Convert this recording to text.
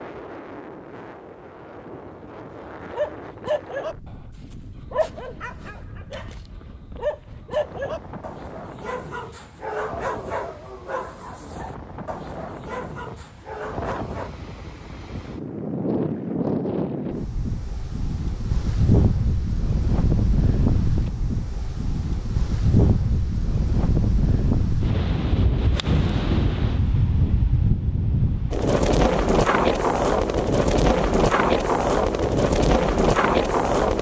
(no speech)